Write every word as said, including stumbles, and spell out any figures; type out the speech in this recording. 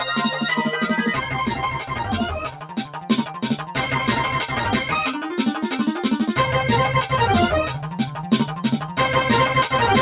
(no speech)